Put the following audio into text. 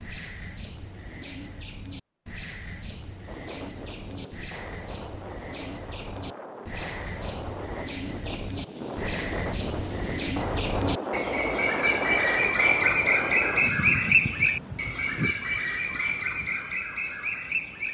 (no speech)